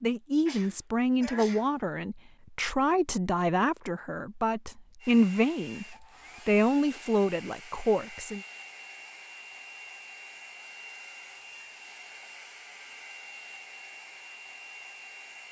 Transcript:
They even sprang into the water and tried to dive after her, but in vain. They only floated like corks.